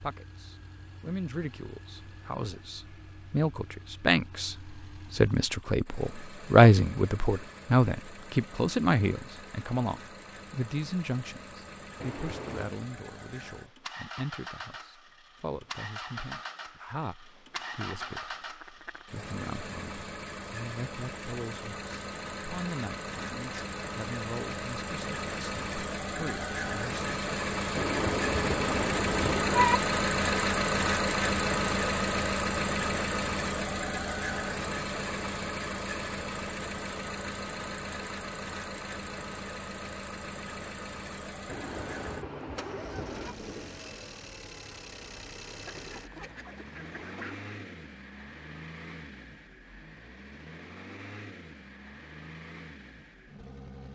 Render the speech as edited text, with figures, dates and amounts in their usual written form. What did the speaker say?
Pockets, women's ridicules, houses, mail coaches, banks, said Mr. Claypole, rising with the porter. Now then, keep close at my heels, and come along. With these injunctions, he pushed the rattling door with his shoulder and entered the house, followed by his companion. "Aha!" he whispered, looking round for him. "I like that fellow's looks." Upon the night, Nancy, having lulled Mr. Snicket to sleep, hurried from her station.